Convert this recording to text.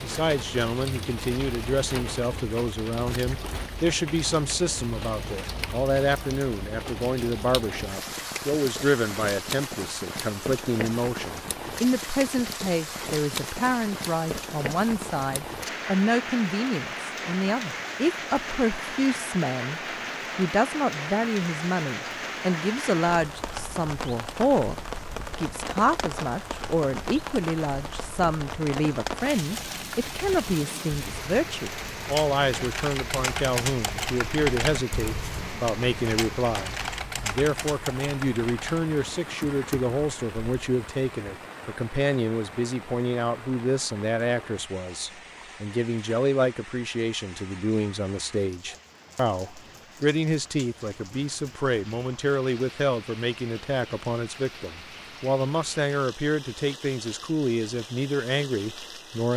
Besides, gentlemen, he continued, addressing himself to those around him, there should be some system about this. All that afternoon, after going to the barber shop, Joe was driven by a tempest of conflicting emotion. In the present case, there is apparent right on one side and no convenience on the other. If a profuse man who does not value his money and gives a large sum to a whore gives half as much or an equally large sum to relieve a friend, it cannot be esteemed as virtue. All eyes were turned upon Calhoun, who appeared to hesitate about making a reply. I therefore command you to return your 6-shooter to the holster from which you have taken it. Her companion was busy pointing out who this and that actress was, and giving jelly-like appreciation to the doings on the stage. How, gritting his teeth like a beast of prey momentarily withheld from making attack upon its victim, while the mustanger appeared to take things as coolly as if neither angry nor